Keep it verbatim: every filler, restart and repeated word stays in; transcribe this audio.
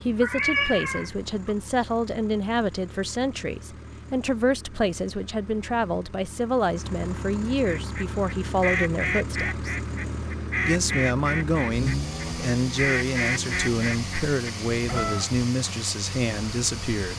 He visited places which had been settled and inhabited for centuries, and traversed places which had been traveled by civilized men for years before he followed in their footsteps. Yes, ma'am, I'm going. And Jerry, in answer to an imperative wave of his new mistress's hand, disappeared.